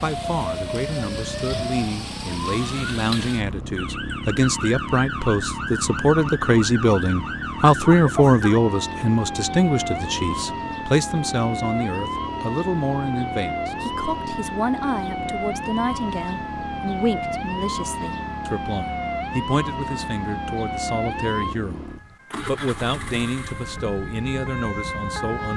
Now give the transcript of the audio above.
By far, the greater number stood leaning in lazy, lounging attitudes against the upright posts that supported the crazy building, while 3 or 4 of the oldest and most distinguished of the chiefs placed themselves on the earth a little more in advance. He cocked his one eye up towards the nightingale and winked maliciously. To reply, he pointed with his finger toward the solitary hero, but without deigning to bestow any other notice on so